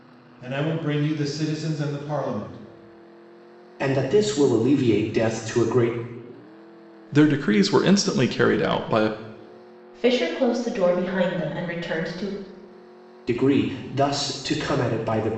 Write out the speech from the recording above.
And I will bring you the citizens and the parliament. And that this will alleviate death to a great... Their decrees were instantly carried out by a... Fisher closed the door behind them and returned to... degree, thus to come at it by the...